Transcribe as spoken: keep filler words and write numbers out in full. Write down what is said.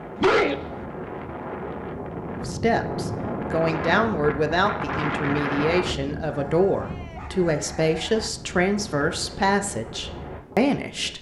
Steps, going downward without the intermediation of a door, to a spacious transverse passage. Vanished.